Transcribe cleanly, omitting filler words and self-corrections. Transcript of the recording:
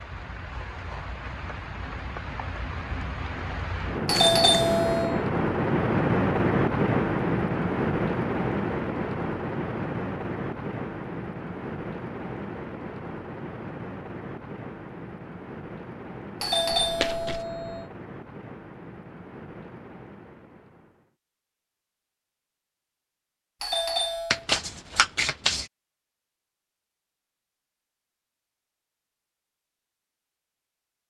(no speech)